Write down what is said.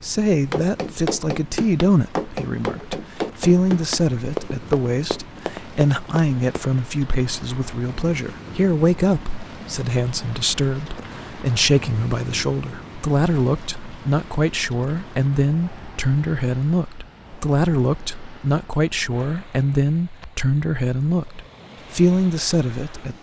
"Say, that fits like a T, don't it?" he remarked, feeling the set of it at the waist and eyeing it from a few paces with real pleasure. "Here, wake up," said Hansen, disturbed, and shaking her by the shoulder. The latter looked, not quite sure, and then turned her head and looked. Feeling the set of it at